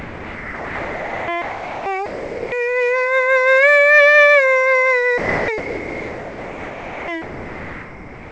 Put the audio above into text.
(no speech)